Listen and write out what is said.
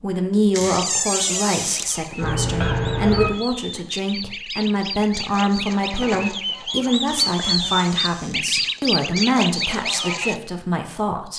"With a meal, of course, rice," said master, "and with water to drink, and my bent arm for my pillow, even thus I can find happiness. You are the man to catch the drift of my thought."